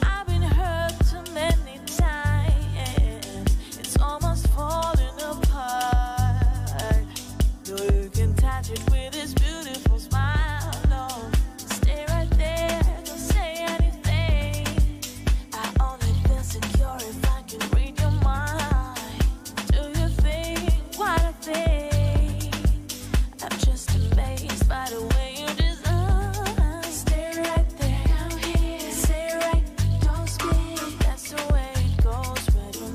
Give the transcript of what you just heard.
I've been hurt too many times. It's almost falling apart. No, you can touch it with this beautiful smile. No, stay right there, don't say anything. I only feel secure if I can read your mind. Do you think what I think? I'm just amazed by the way you design. Stay right there, I'm here. Say right, don't speak. That's the way it goes when you're